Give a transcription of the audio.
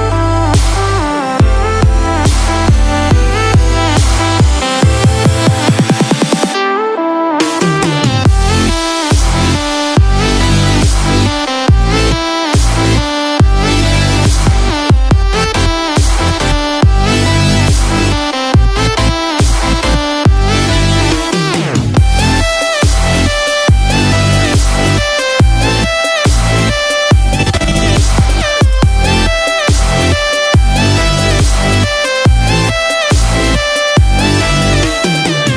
(no speech)